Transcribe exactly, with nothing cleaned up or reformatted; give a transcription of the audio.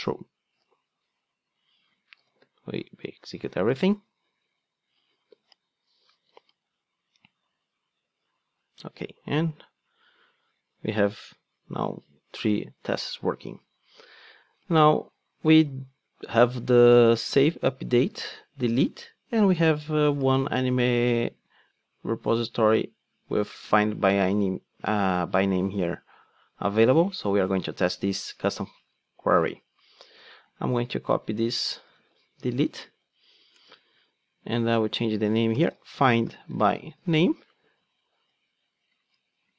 True. We, we execute everything. Okay, and we have now three tests working. Now we have the save, update, delete, and we have uh, one anime repository with find by name, uh, by name here available. So we are going to test this custom query. I'm going to copy this, delete, and I will change the name here, find by name.